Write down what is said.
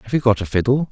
Have you got a fiddle?